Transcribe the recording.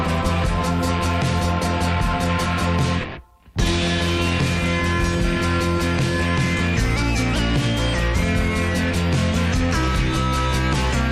(no speech)